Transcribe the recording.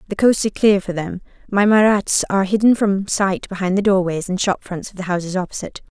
The coast is clear for them. My Marats are hidden from sight behind the doorways and shop fronts of the houses opposite.